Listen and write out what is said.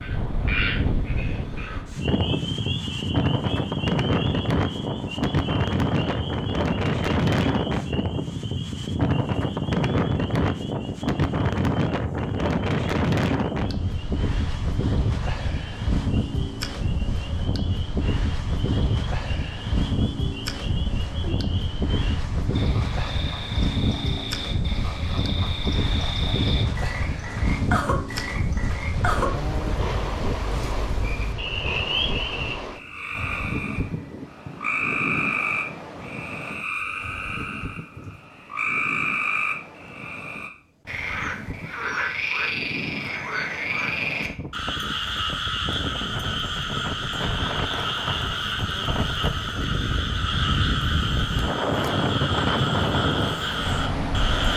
(no speech)